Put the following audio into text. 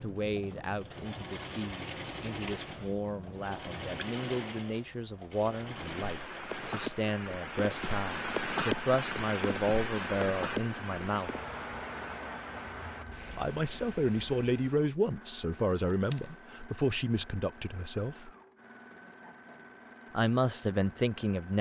to wade out into the sea, into this warm lapping that mingled the natures of water and light, to stand there breast high, to thrust my revolver barrel into my mouth. I myself only saw Lady Rose once, so far as I remember, before she misconducted herself. I must have been thinking of